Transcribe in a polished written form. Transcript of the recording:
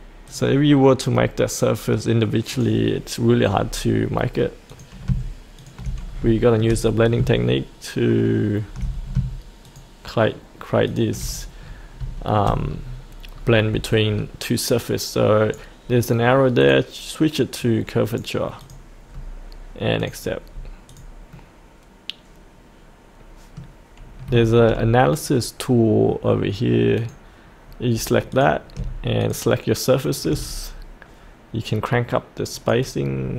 So if you were to make that surface individually, it's really hard to make it. We're gonna use the blending technique to create this blend between two surfaces. So there's an arrow there, switch it to curvature and accept. There's an analysis tool over here. You select that and select your surfaces. You can crank up the spacing